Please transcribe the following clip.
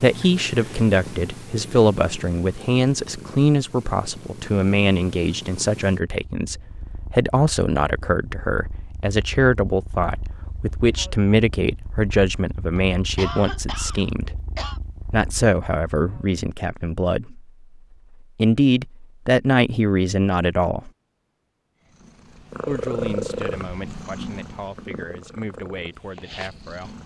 that he should have conducted his filibustering with hands as clean as were possible to a man engaged in such undertakings had also not occurred to her as a charitable thought with which to mitigate her judgment of a man she had once esteemed. Not so, however, reasoned Captain Blood. Indeed, that night he reasoned not at all. Poor Julian stood a moment, watching the tall figure as it moved away toward the taffrail,